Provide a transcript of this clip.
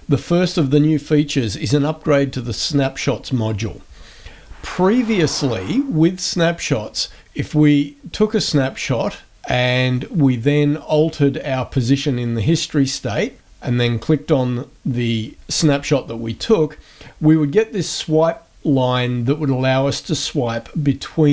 The first of the new features is an upgrade to the Snapshots module. Previously, with Snapshots, if we took a snapshot and we then altered our position in the history state and then clicked on the snapshot that we took, we would get this swipe line that would allow us to swipe between